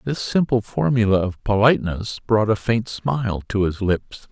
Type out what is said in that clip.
This simple formula of politeness brought a faint smile to his lips.